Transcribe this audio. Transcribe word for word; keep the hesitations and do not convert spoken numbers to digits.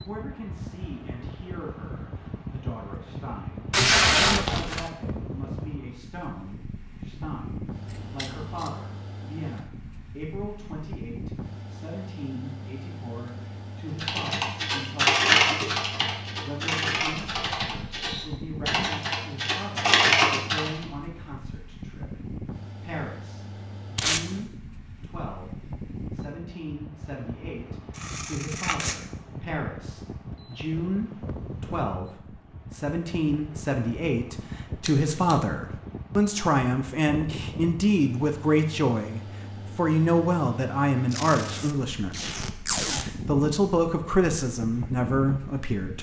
Whoever can see and hear her, the daughter of Stein, must be a stone, Stein, like her father, Vienna, April twenty-eighth, seventeen eighty-four, to his father, in Paris. Will be referenced to his father going on a concert trip. Paris, June twelfth, seventeen seventy-eight, to his father. Paris, June twelfth, seventeen seventy-eight, to his father. England's triumph, and indeed with great joy, for you know well that I am an art Englishman. The little book of criticism never appeared.